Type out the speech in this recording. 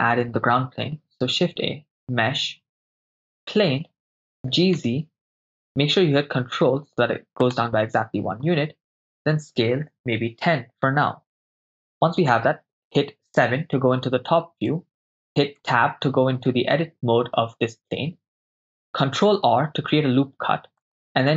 add in the ground plane. So Shift A, Mesh, Plane, GZ. Make sure you hit Control so that it goes down by exactly 1 unit. Then scale, maybe 10 for now. Once we have that, hit 7 to go into the top view. Hit Tab to go into the edit mode of this plane. Control R to create a loop cut. And then